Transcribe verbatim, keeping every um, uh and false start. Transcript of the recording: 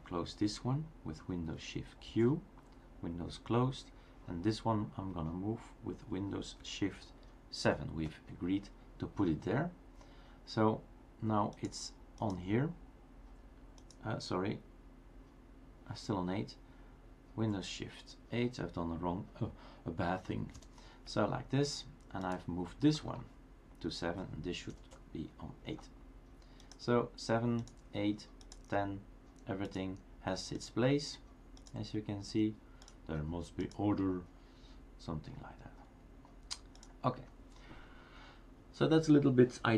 close this one with Windows Shift Q, Windows closed, and this one I'm gonna move with Windows Shift seven. We've agreed to put it there. So now it's on here. Uh, sorry, I'm still on eight. Windows Shift eight. I've done a wrong, uh, a bad thing. So like this, and I've moved this one to seven, and this should be on eight. So seven, eight, ten, everything has its place. As you can see, there must be order, something like that. Okay, so that's a little bit